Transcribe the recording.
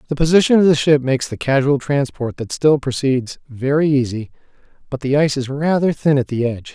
The position of the ship makes the casual transport that still proceeds very easy, but the ice is rather thin at the edge.